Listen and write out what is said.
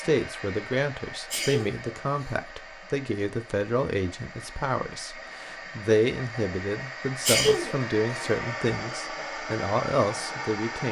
States were the grantors. They made the compact. They gave the federal agent its powers. They inhibited themselves from doing certain things, and all else they retained.